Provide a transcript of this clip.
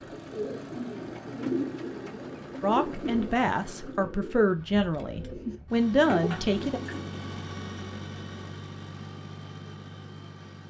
Rock and bass are preferred generally. When done, take it